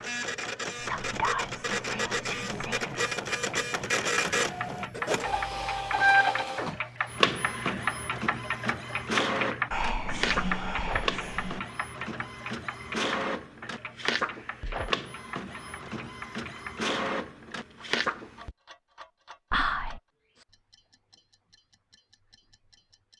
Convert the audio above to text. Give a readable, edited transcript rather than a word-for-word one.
(no speech)